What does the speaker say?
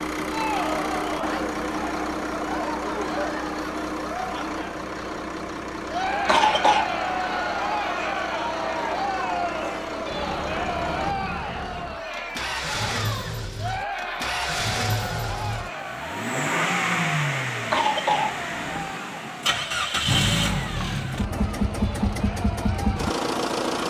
(no speech)